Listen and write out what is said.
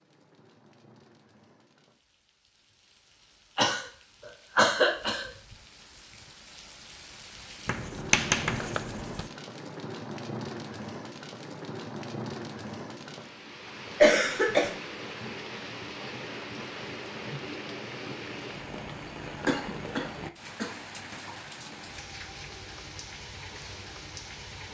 (no speech)